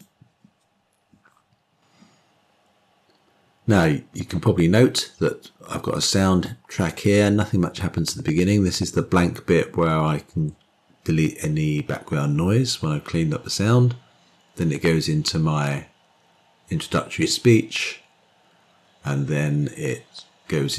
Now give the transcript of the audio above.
Now you can probably note that I've got a sound track here. Nothing much happens at the beginning. This is the blank bit where I can delete any background noise when I've cleaned up the sound. Then it goes into my introductory speech, and then it goes